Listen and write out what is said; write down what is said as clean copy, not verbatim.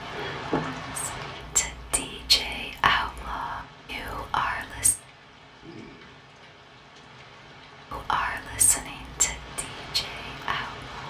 To DJ Outlaw, you are listening to DJ Outlaw.